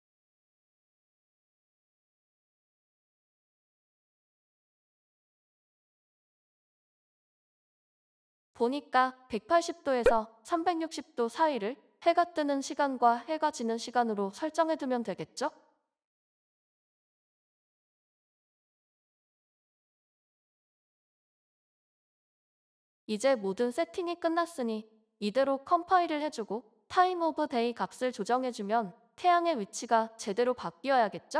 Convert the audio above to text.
보니까 180도에서 360도 사이를 해가 뜨는 시간과 해가 지는 시간으로 설정해두면 되겠죠? 이제 모든 세팅이 끝났으니 이대로 컴파일을 해주고 타임 오브 데이 값을 조정해주면 태양의 위치가 제대로 바뀌어야겠죠?